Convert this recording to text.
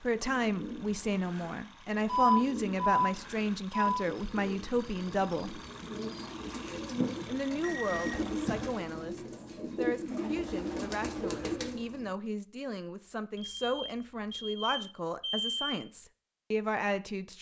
For a time, we say no more, and I fall musing about my strange encounter with my utopian double. In the new world of the psychoanalysts, there is confusion for the rationalist, even though he is dealing with something so inferentially logical as a science. Of our attitudes